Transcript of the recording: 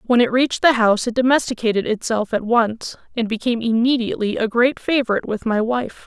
When it reached the house, it domesticated itself at once, and became immediately a great favorite with my wife.